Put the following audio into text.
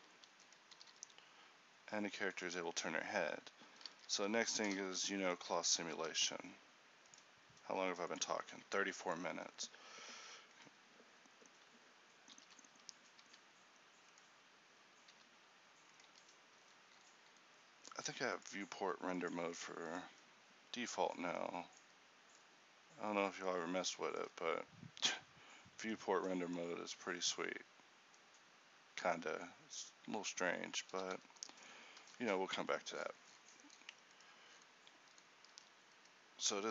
and the character is able to turn their head. So the next thing is, cloth simulation. How long have I been talking? 34 minutes. I think I have viewport render mode for default now. I don't know if y'all ever messed with it, but viewport render mode is pretty sweet. Kinda. It's a little strange, but we'll come back to that. So